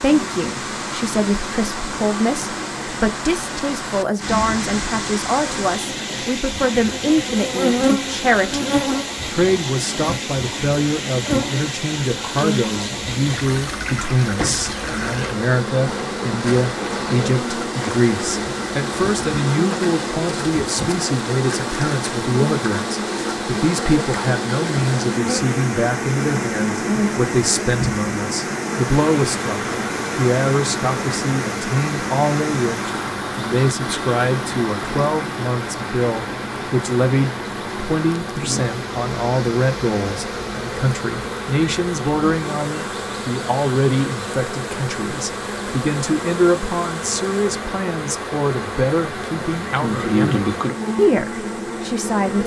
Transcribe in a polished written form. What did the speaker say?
"Thank you," she said with crisp coldness, "but distasteful as darns and patches are to us, we prefer them infinitely to charity." Trade was stopped by the failure of the interchange of cargoes usual between us and America, India, Egypt, and Greece. At first, an unusual quantity of species made its appearance with the immigrants, but these people had no means of receiving back into their hands what they spent among us. The blow was struck. The aristocracy obtained all they wished, and they subscribed to a 12-month bill which levied 20% on all the rent rolls in the country. Nations bordering on the already infected countries begin to enter upon serious plans for the better keeping out of the enemy. "Here," she sighed with